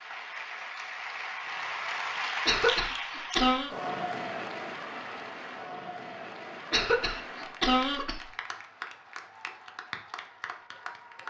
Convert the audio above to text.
(no speech)